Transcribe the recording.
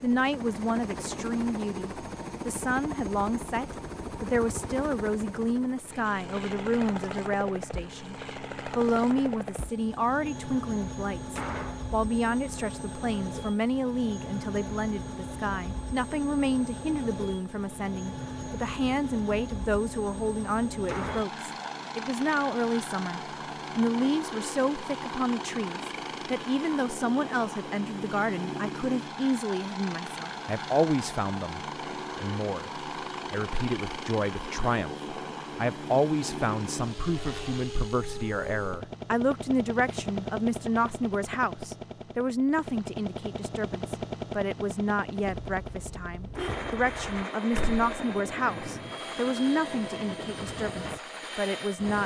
The night was one of extreme beauty. The sun had long set, but there was still a rosy gleam in the sky over the ruins of the railway station. Below me was the city already twinkling with lights, while beyond it stretched the plains for many a league until they blended with the sky. Nothing remained to hinder the balloon from ascending, but the hands and weight of those who were holding onto it with ropes. It was now early summer, and the leaves were so thick upon the trees that even though someone else had entered the garden, I could have easily hidden myself. I have always found them, and more. I repeat it with joy, with triumph. I have always found some proof of human perversity or error. I looked in the direction of Mr. Nosnibor's house. There was nothing to indicate disturbance, but it was not yet breakfast time. Direction of Mr. Nosnibor's house. There was nothing to indicate disturbance, but it was not